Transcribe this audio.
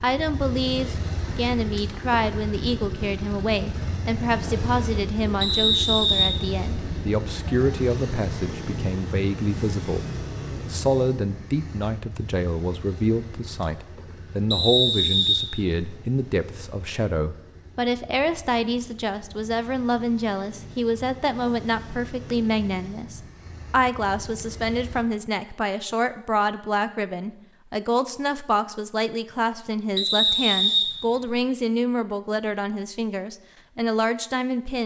"I don't believe Ganymede cried when the eagle carried him away, and perhaps deposited him on Joe's shoulder at the end." The obscurity of the passage became vaguely visible. The solid and deep night of the jail was revealed to sight. Then the whole vision disappeared in the depths of shadow. But if Aristides the Just was ever in love and jealous, he was at that moment not perfectly magnanimous. Eyeglass was suspended from his neck by a short, broad, black ribbon. A gold snuff-box was lightly clasped in his left hand, gold rings innumerable glittered on his fingers, and a large diamond pin